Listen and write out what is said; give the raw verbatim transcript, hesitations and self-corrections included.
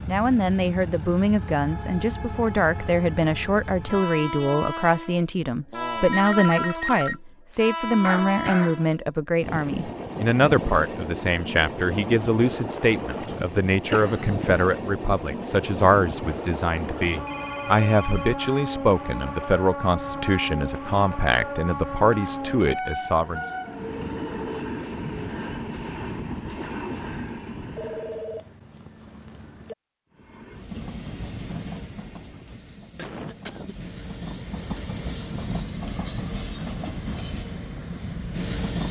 Now and then they heard the booming of guns, and just before dark there had been a short artillery duel across the Antietam, but now the night was quiet, save for the murmur and movement of a great army. In another part of the same chapter he gives a lucid statement of the nature of a Confederate republic such as ours was designed to be. I have habitually spoken of the Federal Constitution as a compact and of the parties to it as sovereigns.